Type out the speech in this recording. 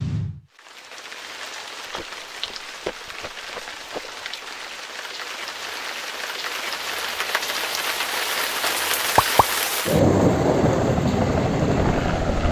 (no speech)